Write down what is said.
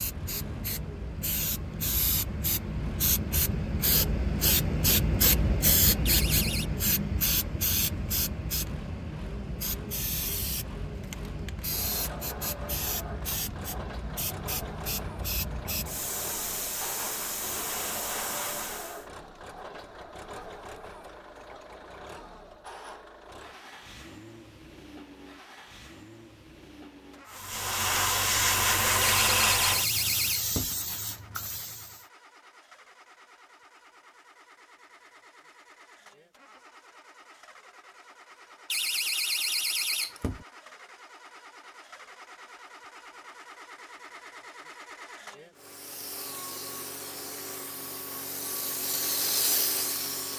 (no speech)